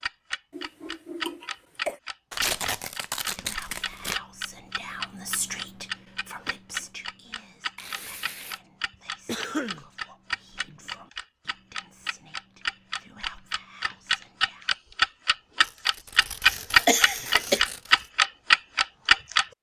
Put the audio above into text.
Around the house and down the street, from lips to ears and they spoke of what we hid from it and sneaked throughout the house and down.